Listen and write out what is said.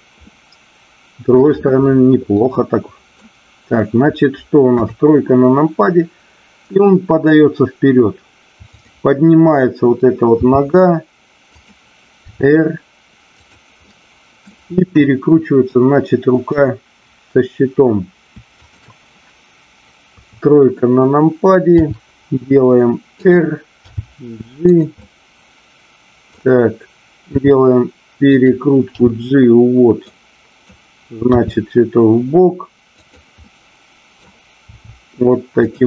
С другой стороны, неплохо так. Так, значит, что у нас? Тройка на нампаде. И он подается вперед. Поднимается вот эта вот нога. R. И перекручивается, значит, рука со щитом. Тройка на нампаде. Делаем R. G. Так. Делаем перекрутку G. Увод. Значит, это в бок. Вот таким